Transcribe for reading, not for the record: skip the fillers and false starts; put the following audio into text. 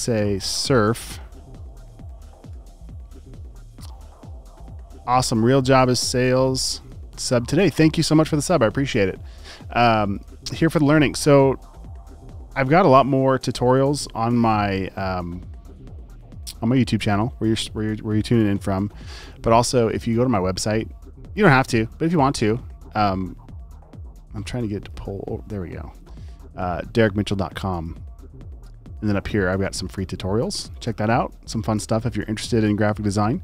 say surf. Awesome. Real job is sales. Sub today. Thank you so much for the sub. I appreciate it. Here for the learning. So I've got a lot more tutorials on my YouTube channel where you're tuning in from, but also if you go to my website, you don't have to, but if you want to, I'm trying to get to pull. Oh, there we go. DerekMitchell.com. And then up here, I've got some free tutorials. Check that out. Some fun stuff if you're interested in graphic design.